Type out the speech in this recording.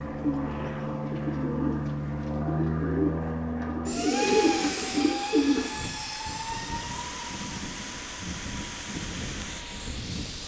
(no speech)